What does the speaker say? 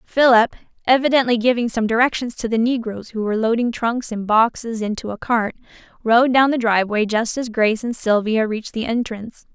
Philip, evidently giving some directions to the Negroes who were loading trunks and boxes into a cart, rode down the driveway just as Grace and Sylvia reached the entrance.